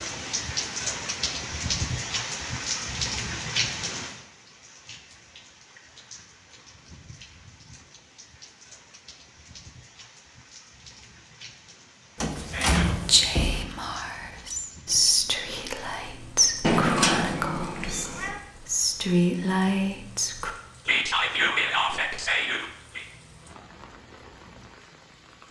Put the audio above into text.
Streetlights. Please type you in